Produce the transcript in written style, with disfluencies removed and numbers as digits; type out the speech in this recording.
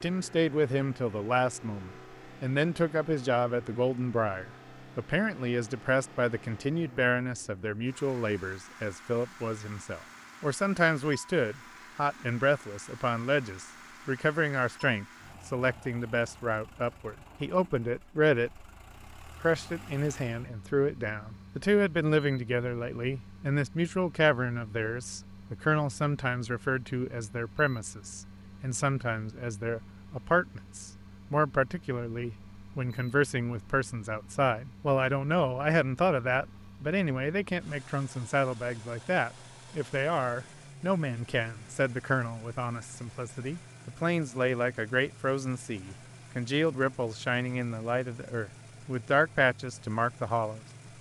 Tim stayed with him till the last moment, and then took up his job at the Golden Briar, apparently as depressed by the continued barrenness of their mutual labors as Philip was himself. Or sometimes we stood, hot and breathless, upon ledges, recovering our strength, selecting the best route upward. He opened it, read it, crushed it in his hand, and threw it down. The two had been living together lately, and this mutual cavern of theirs the colonel sometimes referred to as their premises, and sometimes as their apartments, more particularly when conversing with persons outside. Well, I don't know. I hadn't thought of that. But anyway, they can't make trunks and saddlebags like that. If they are, no man can, said the colonel with honest simplicity. The plains lay like a great frozen sea, congealed ripples shining in the light of the earth, with dark patches to mark the hollows.